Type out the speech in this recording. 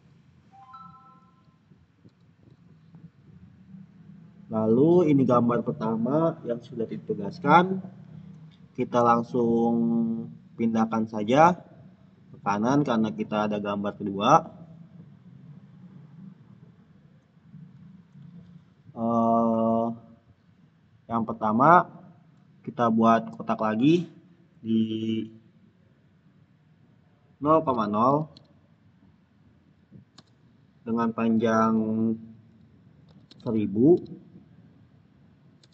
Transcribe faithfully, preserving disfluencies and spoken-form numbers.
Lalu ini gambar pertama yang sudah ditugaskan. Kita langsung pindahkan saja ke kanan karena kita ada gambar kedua. Uh, yang pertama kita buat kotak lagi di nol koma nol dengan panjang seribu.